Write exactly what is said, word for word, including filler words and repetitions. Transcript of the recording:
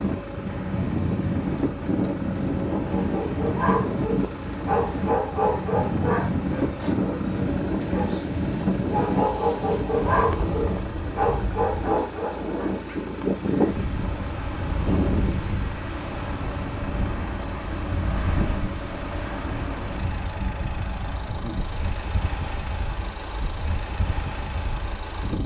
(no speech)